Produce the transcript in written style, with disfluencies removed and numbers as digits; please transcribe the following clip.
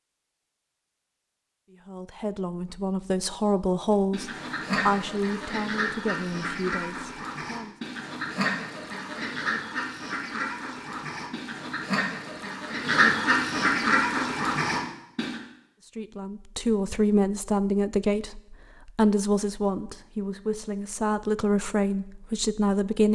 Be hurled headlong into one of those horrible holes. I shall leave town to get me in a few days. The street lamp, 2 or 3 men standing at the gate, and as was his wont, he was whistling a sad little refrain which did neither begin